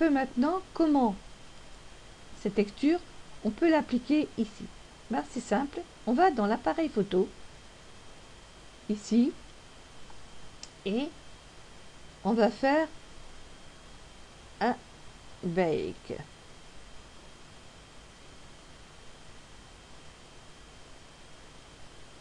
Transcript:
Maintenant, comment cette texture, on peut l'appliquer ici? C'est simple, on va dans l'appareil photo, ici, et on va faire un bake.